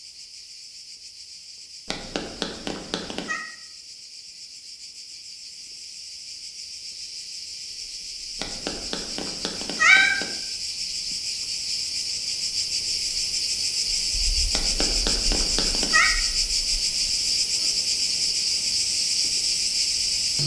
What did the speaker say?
(no speech)